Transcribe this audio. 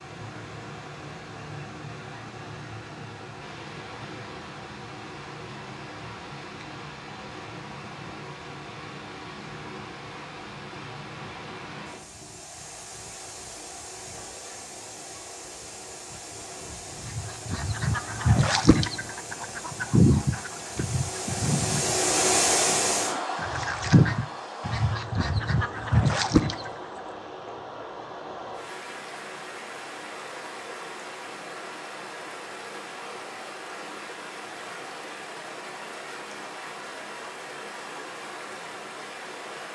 (no speech)